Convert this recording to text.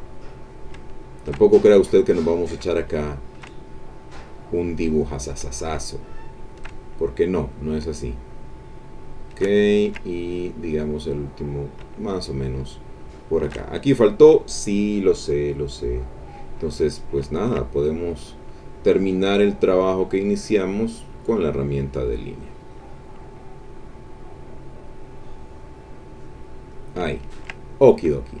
Tampoco crea usted que nos vamos a echar acá un dibujazazazazo, porque no es así. Ok, y digamos el último más o menos por acá. Aquí faltó, sí, lo sé. Entonces, pues nada, podemos terminar el trabajo que iniciamos con la herramienta de línea. Ahí, okidoki.